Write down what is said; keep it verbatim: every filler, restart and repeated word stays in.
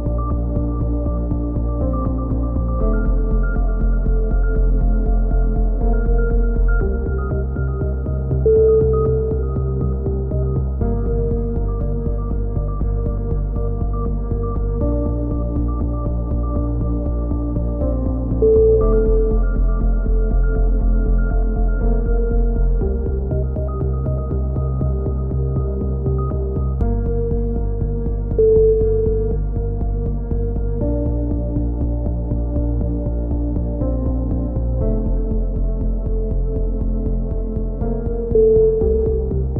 (no speech)